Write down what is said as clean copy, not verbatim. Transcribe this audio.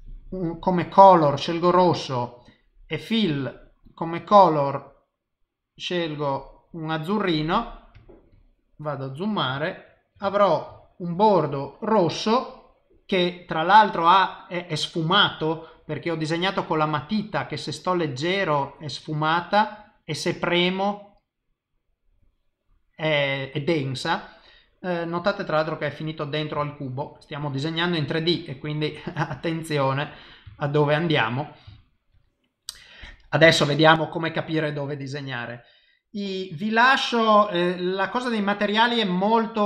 come color scelgo rosso e fill come color scelgo un azzurrino, vado a zoomare, avrò un bordo rosso che tra l'altro è sfumato, perché ho disegnato con la matita che se sto leggero è sfumata e se premo è densa. Notate tra l'altro che è finito dentro al cubo, stiamo disegnando in 3D e quindi attenzione a dove andiamo. Adesso vediamo come capire dove disegnare. Vi lascio, la cosa dei materiali è molto